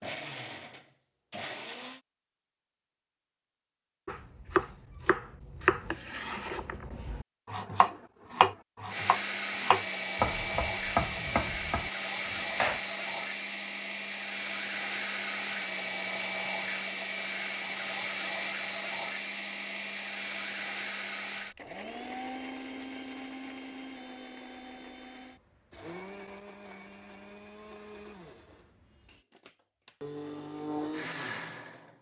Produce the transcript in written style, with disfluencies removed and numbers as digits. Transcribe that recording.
(no speech)